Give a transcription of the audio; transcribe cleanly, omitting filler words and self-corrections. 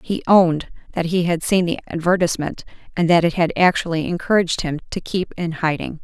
He owned that he had seen the advertisement and that it had actually encouraged him to keep in hiding.